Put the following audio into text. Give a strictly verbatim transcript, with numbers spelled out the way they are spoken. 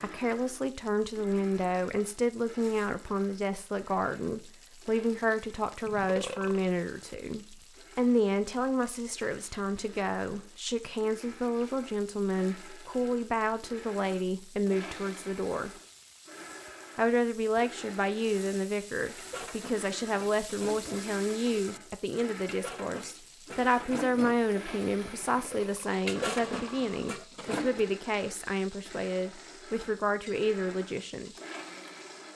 I carelessly turned to the window and stood looking out upon the desolate garden, leaving her to talk to Rose for a minute or two. And then, telling my sister it was time to go, shook hands with the little gentleman, coolly bowed to the lady, and moved towards the door. I would rather be lectured by you than the vicar, because I should have less remorse in telling you, at the end of the discourse, that I preserve my own opinion precisely the same as at the beginning, as would be the case, I am persuaded, with regard to either logician.